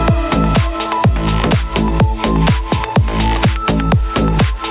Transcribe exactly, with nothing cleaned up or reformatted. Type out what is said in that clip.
(no speech)